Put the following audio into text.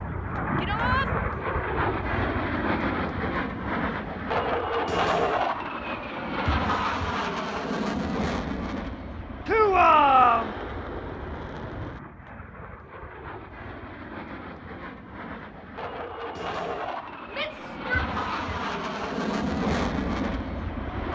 Get off!